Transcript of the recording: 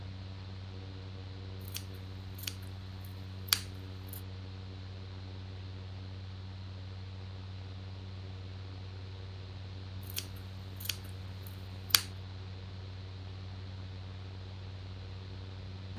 (no speech)